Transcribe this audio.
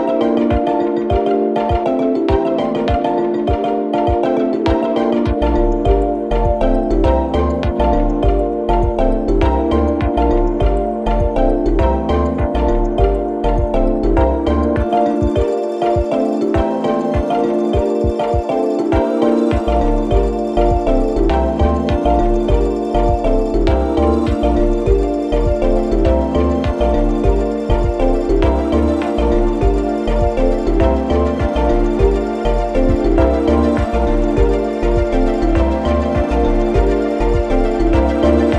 (no speech)